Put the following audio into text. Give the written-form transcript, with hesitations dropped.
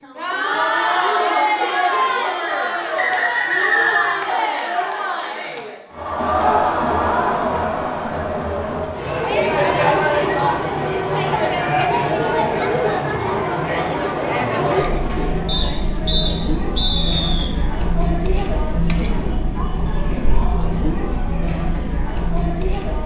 (no speech)